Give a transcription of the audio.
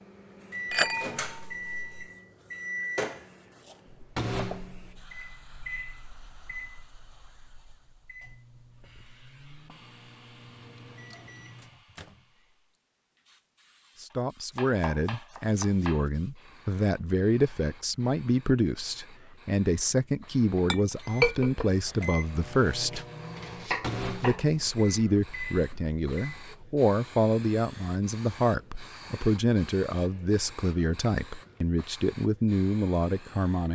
Stops were added, as in the organ, that varied effects might be produced, and a second keyboard was often placed above the first. The case was either rectangular or followed the outlines of the harp, a progenitor of this clavier type, enriched it with new melodic harmonics